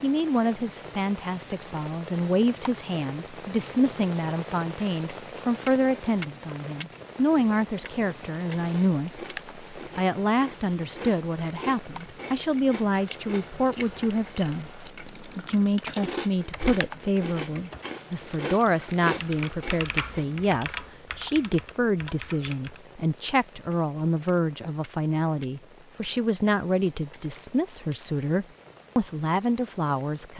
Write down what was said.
He made one of his fantastic bows and waved his hand, dismissing Madame Fontaine from further attendance on him. Knowing Arthur's character as I knew it, I at last understood what had happened. I shall be obliged to report what you have done, but you may trust me to put it favorably." As for Doris not being prepared to say yes, she deferred decision, and checked Earle on the verge of a finality, for she was not ready to dismiss her suitor with lavender flowers